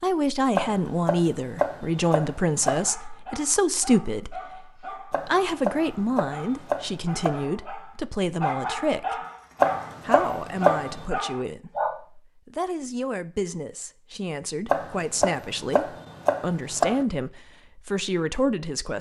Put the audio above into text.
"I wish I hadn't one either," rejoined the princess. "It is so stupid. I have a great mind," she continued, "to play them all a trick." "How am I to put you in?" "That is your business," she answered, quite snappishly. Understand him, for she retorted his question